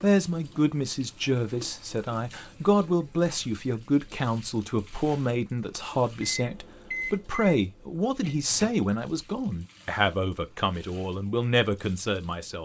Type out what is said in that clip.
"There's my good Mrs. Jervis," said I, "God will bless you for your good counsel to a poor maiden that's hard beset. But pray what did he say when I was gone?" "I have overcome it all, and will never concern myself.